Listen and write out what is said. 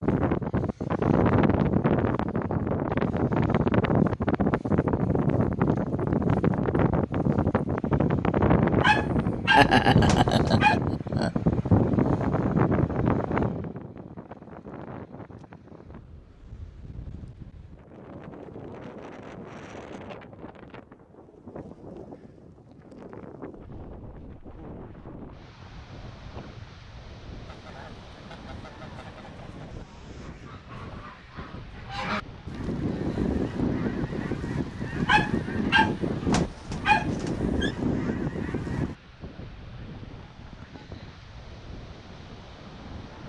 (no speech)